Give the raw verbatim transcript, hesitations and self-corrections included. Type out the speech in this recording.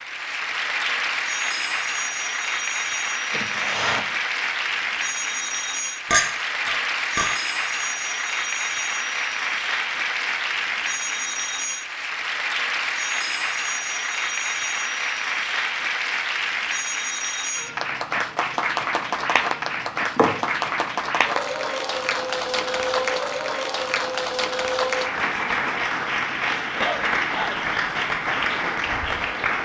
(no speech)